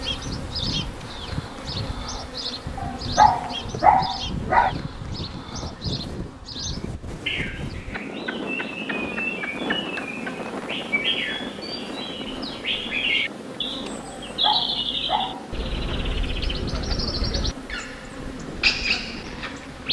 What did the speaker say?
(no speech)